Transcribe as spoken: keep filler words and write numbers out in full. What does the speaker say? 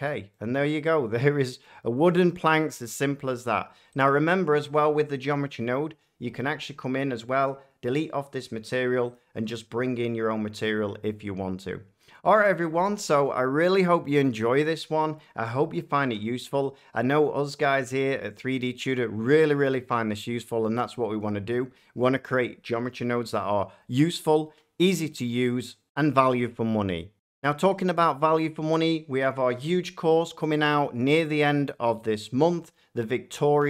Okay, and there you go. There is a wooden planks as simple as that. Now remember as well with the geometry node, you can actually come in as well, delete off this material and just bring in your own material if you want to. Alright everyone, so I really hope you enjoy this one. I hope you find it useful. I know us guys here at three D Tutor really, really find this useful, and that's what we want to do. We want to create geometry nodes that are useful, easy to use, and value for money. Now talking about value for money, we have our huge course coming out near the end of this month, the Victoria